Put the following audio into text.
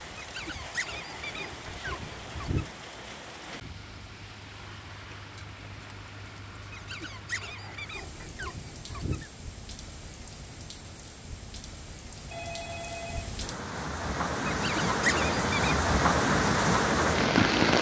(no speech)